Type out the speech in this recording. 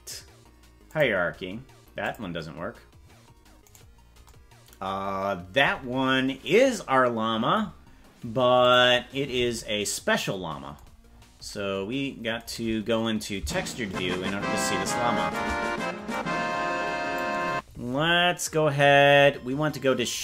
hierarchy. That one doesn't work. That one is our llama, but it is a special llama. So we got to go into textured view in order to see this llama. Let's go ahead. We want to go to